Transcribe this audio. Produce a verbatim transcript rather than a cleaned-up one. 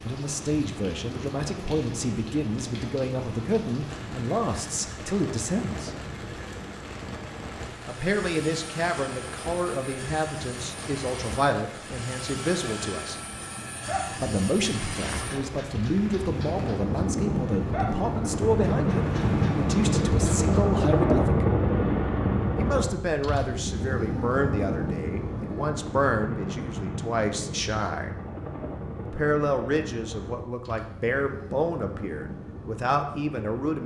In the stage version, the dramatic poignancy begins with the going up of the curtain and lasts till it descends. Apparently in this cavern, the color of the inhabitants is ultraviolet and hence invisible to us. But the motion picture was but the mood of the mob or the landscape or the department store behind him, reduced to a single hieroglyphic. He must have been rather severely burned the other day. Once burned, it's usually twice the shine. Parallel ridges of what looked like bare bone appeared, without even a rudimentary